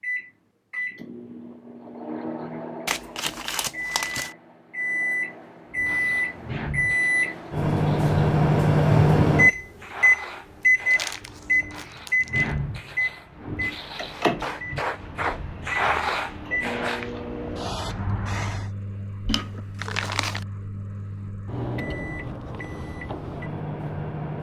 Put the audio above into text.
(no speech)